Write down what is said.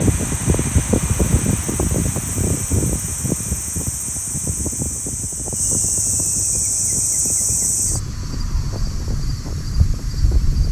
(no speech)